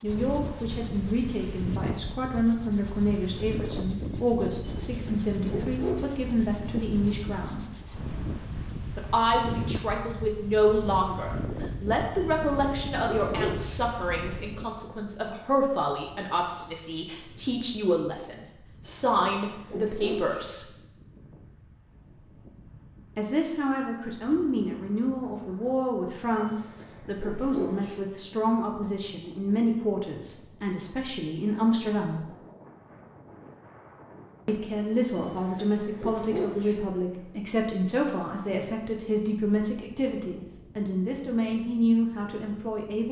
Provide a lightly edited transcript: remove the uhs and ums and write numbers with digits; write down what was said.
New York, which had been retaken by a squadron under Cornelius Evertsen, August 1673, was given back to the English crown. But I will be trifled with no longer. Let the recollection of your aunt's sufferings in consequence of her folly and obstinacy teach you a lesson. Sign the papers." As this, however, could only mean a renewal of the war with France, the proposal met with strong opposition in many quarters, and especially in Amsterdam. He cared little about the domestic politics of the Republic, except in so far as they affected his diplomatic activities, and in this domain he knew how to employ able